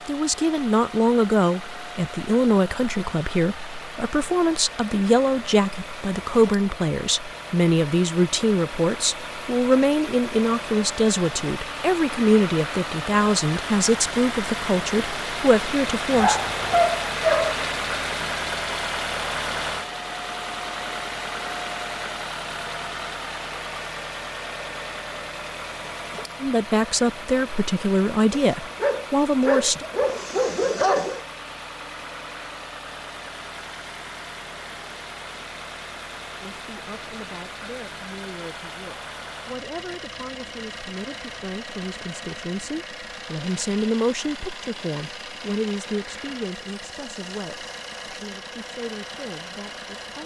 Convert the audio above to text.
It was given not long ago at the Illinois Country Club here, a performance of the Yellow Jacket by the Coburn Players. Many of these routine reports will remain in innocuous desuetude. Every community of 50,000 has its group of the cultured who have heretofore that backs up their particular idea, while the more whatever the congressman is committed to thank for his constituency, let him send in the motion picture form when it is the expedient and expressive way. And it is the same thing that